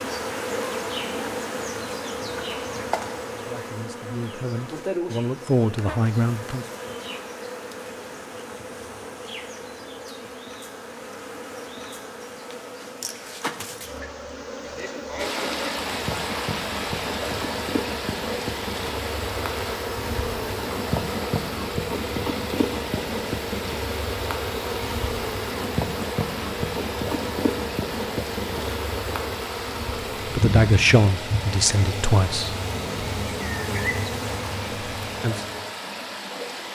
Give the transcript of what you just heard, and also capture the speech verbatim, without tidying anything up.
We want to look forward to the high ground. But the dagger shone and descended twice. And